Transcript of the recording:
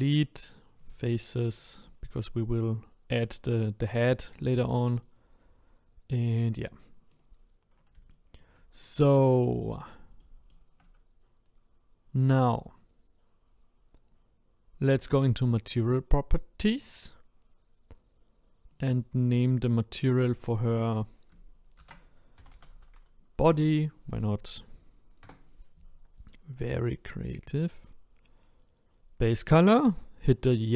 delete faces because we will add the head later on. And yeah, so now let's go into material properties and name the material for her body. Why not? Very creative. Base color, hit the